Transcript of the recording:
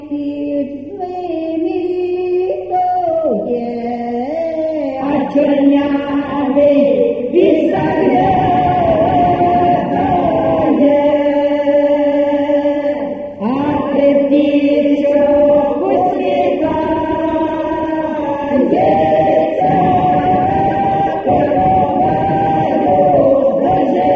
(no speech)